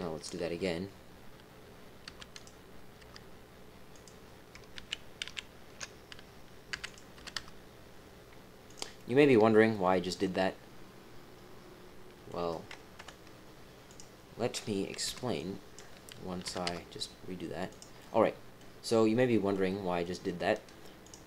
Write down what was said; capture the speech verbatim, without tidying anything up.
Now let's do that again. You may be wondering why I just did that. Well, let me explain once I just redo that. Alright, so you may be wondering why I just did that.